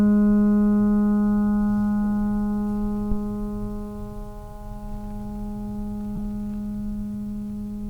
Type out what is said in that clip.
(no speech)